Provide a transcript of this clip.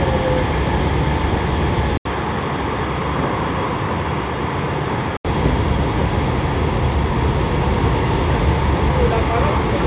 (no speech)